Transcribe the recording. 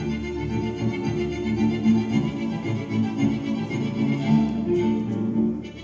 (no speech)